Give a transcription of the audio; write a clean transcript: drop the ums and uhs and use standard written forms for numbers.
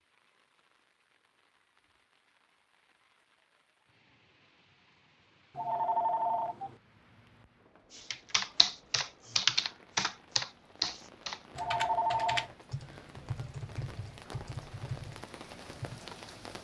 (no speech)